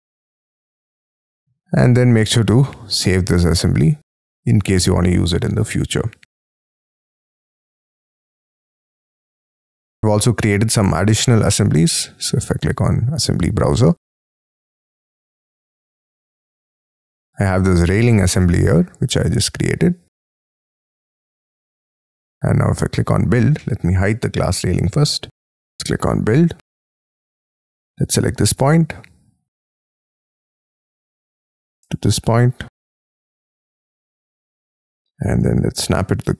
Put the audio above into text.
And then make sure to save this assembly in case you want to use it in the future. We've also created some additional assemblies. So if I click on assembly browser, I have this railing assembly here, which I just created. And now if I click on build, let me hide the glass railing first. Let's click on build. Let's select this point to this point. And then let's snap it to the